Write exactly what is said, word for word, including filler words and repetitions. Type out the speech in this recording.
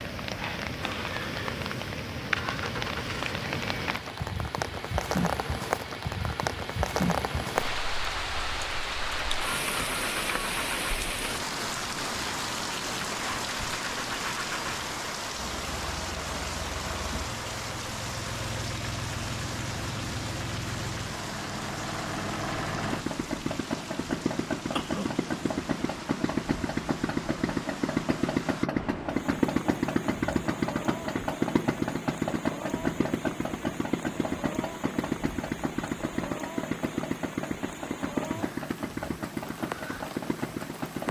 (no speech)